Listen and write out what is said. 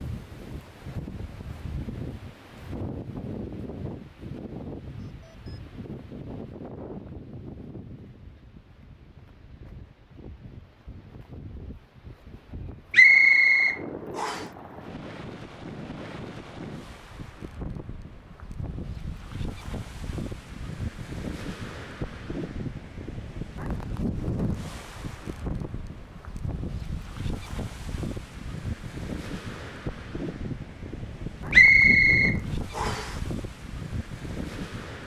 (no speech)